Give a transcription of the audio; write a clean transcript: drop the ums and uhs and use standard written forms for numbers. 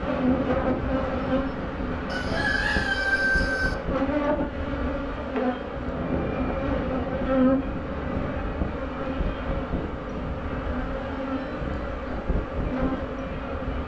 (no speech)